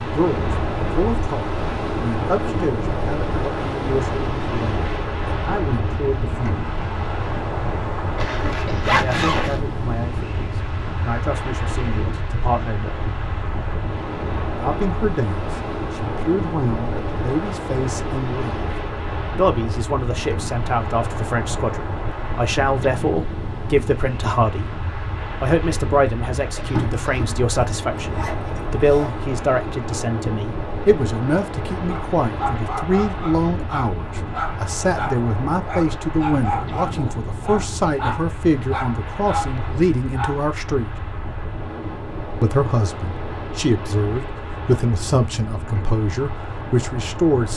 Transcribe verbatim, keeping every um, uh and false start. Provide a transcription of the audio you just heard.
growth, growth talk, and upstairs having out in the nursery. I went toward the phone. Yeah, I think I have it in my iPhone. My transmission signal to partner them. Dropping her dance, she peered round at the baby's face and laughed. Garbes is one of the ships sent out after the French squadron. I shall, therefore, give the print to Hardy. I hope Mister Bryden has executed the frames to your satisfaction. The bill he is directed to send to me. It was enough to keep me quiet for the three long hours. I sat there with my face to the window, watching for the first sight of her figure on the crossing leading into our street. With her husband, she observed, with an assumption of composure which restored